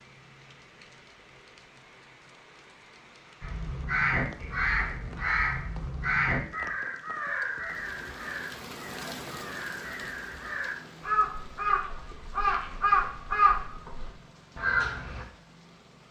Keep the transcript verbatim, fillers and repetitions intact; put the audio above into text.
(no speech)